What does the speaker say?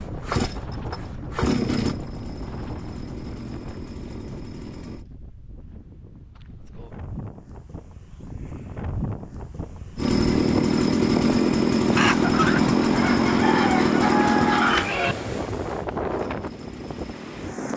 (no speech)